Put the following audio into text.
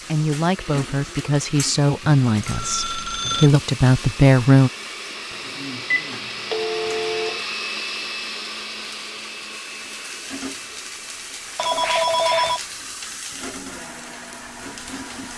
And you like Bogart because he's so unlike us. He looked about the bare room.